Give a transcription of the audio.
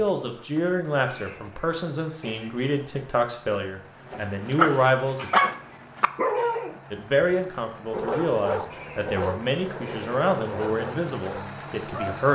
Peals of jeering laughter from persons unseen greeted TikTok's failure, and the new arrivals it very uncomfortable to realize that there were many creatures around them who were invisible, yet could be heard